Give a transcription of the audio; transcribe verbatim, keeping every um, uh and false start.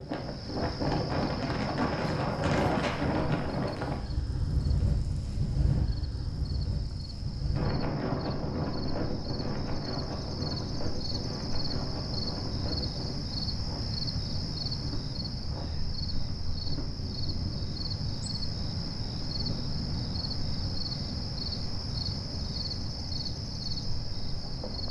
(no speech)